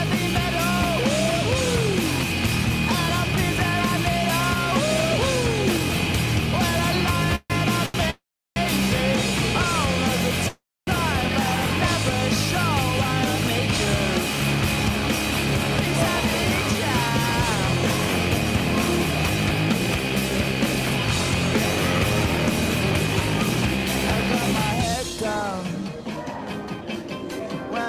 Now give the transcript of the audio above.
(no speech)